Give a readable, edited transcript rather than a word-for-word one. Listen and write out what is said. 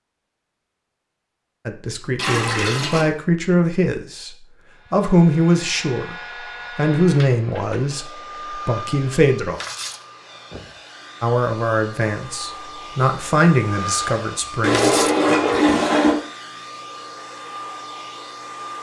discreetly observed by a creature of his, of whom he was sure, and whose name was Barkilphedro. Hour of our advance, not finding the discovered spring,